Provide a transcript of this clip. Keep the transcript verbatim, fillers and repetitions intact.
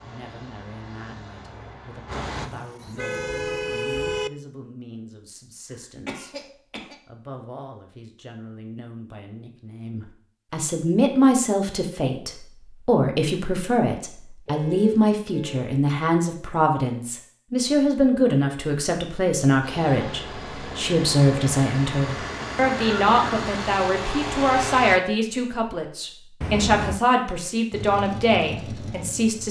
never marry a man, my dear, with a barrel full of visible means of subsistence. Above all, if he's generally known by a nickname. I submit myself to fate, or, if you prefer it, I leave my future in the hands of Providence. Monsieur has been good enough to accept a place in our carriage, she observed as I entered. Heard thee not but that thou repeat to our sire these two couplets. And Shahrazad perceived the dawn of day, and ceased to